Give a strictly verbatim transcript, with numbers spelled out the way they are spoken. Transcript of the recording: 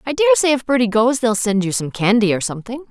I dare say if Birdie goes, they'll send you some candy or something.